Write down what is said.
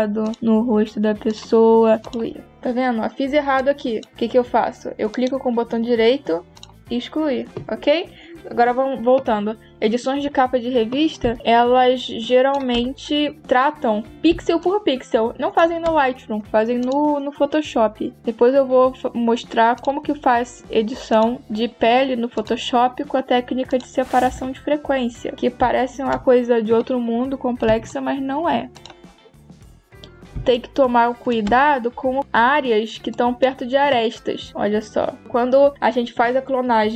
no rosto da pessoa. Excluir. Tá vendo? Ó, fiz errado aqui. O que eu faço? Eu clico com o botão direito e excluir, ok? Agora vamos voltando. Edições de capa de revista, elas geralmente tratam pixel por pixel. Não fazem no Lightroom, fazem no Photoshop. Depois eu vou mostrar como que faz edição de pele no Photoshop com a técnica de separação de frequência, que parece uma coisa de outro mundo, complexa, mas não é. Tem que tomar cuidado com áreas que estão perto de arestas. Olha só, quando a gente faz a clonagem